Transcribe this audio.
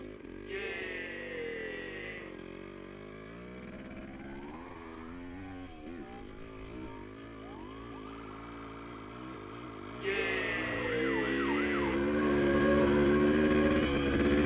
Yeah.